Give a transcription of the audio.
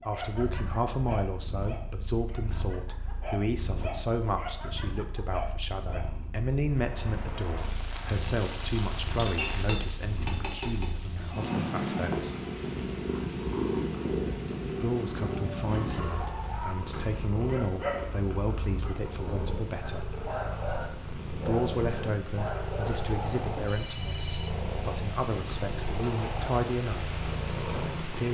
After walking half a mile or so, absorbed in thought, Louise suffered so much that she looked about for Shadow. Emmeline met him at the door, herself too much flurried to notice anything peculiar in her husband's aspect. The floor was covered with fine sand, and, taking all in all, they were well pleased with it for want of a better. The drawers were left open, as if to exhibit their emptiness, but in other respects the room looked tidy enough.